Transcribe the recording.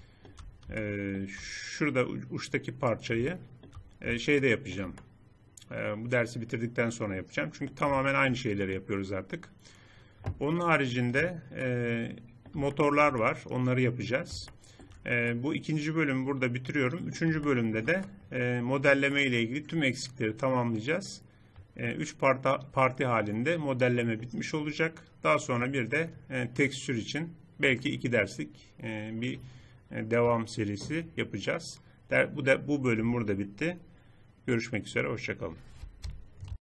Şurada uçtaki parçayı şeyde yapacağım. Bu dersi bitirdikten sonra yapacağım. Çünkü tamamen aynı şeyleri yapıyoruz artık. Onun haricinde motorlar var. Onları yapacağız. Bu ikinci bölümü burada bitiriyorum. Üçüncü bölümde de modelleme ile ilgili tüm eksikleri tamamlayacağız. 3 parti halinde modelleme bitmiş olacak. Daha sonra bir de tekstür için belki 2 derslik bir devam serisi yapacağız. Bu bölüm burada bitti. Görüşmek üzere. Hoşça kalın.